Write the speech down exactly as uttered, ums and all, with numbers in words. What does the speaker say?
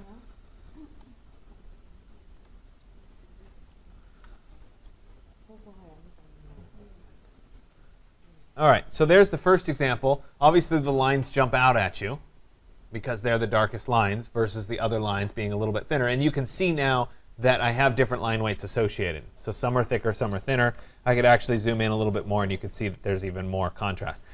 All right, so there's the first example. Obviously, the lines jump out at you because they're the darkest lines versus the other lines being a little bit thinner. And you can see now that I have different line weights associated. So some are thicker, some are thinner. I could actually zoom in a little bit more, and you can see that there's even more contrast.